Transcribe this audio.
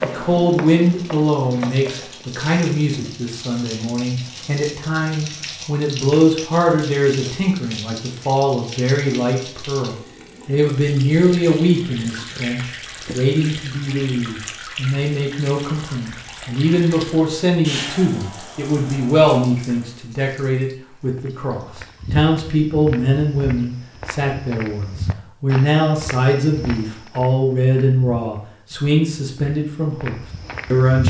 Cold wind alone makes the kind of music this Sunday morning, and at times when it blows harder there is a tinkling like the fall of very light pearl. They have been nearly a week in this trench, waiting to be relieved, and they make no complaint. And even before sending it to them, it would be well, methinks, to decorate it with the cross. Townspeople, men and women, sat there once, where now sides of beef, all red and raw, swing suspended from hooks. They were unsure